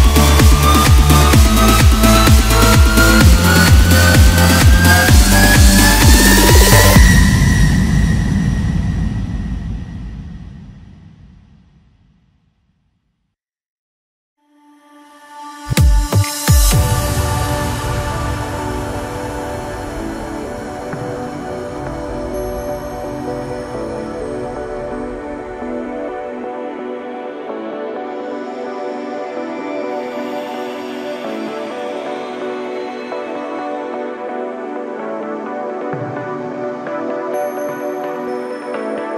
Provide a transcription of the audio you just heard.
(no speech)